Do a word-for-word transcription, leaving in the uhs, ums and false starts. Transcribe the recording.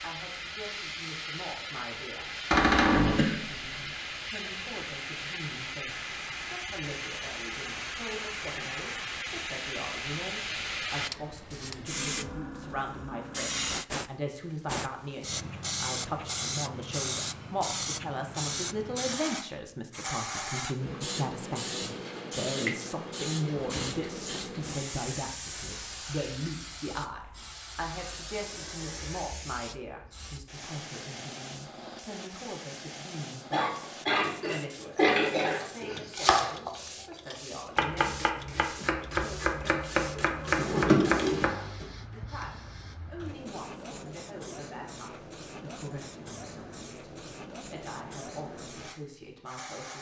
I have suggested to Mister Moss, my dear, can afford those Italian things. Just a little of everything. Favourite secretaries, just like the originals. I tossed them into the little group surrounding my friend, and as soon as I got near him, I touched him on the shoulder. Moss would tell us some of his little adventures, Mister Parker continued with satisfaction. There is something more in this, he said didactically, than meets the eye. I have suggested to Mister Moss, my dear, Mister Parker intervened, can record those Italian things. Just a little of everything. Favourite secretaries, just like the originals. The type. Only one in the whole of that month, he corrected himself hastily, that I have often to associate myself with.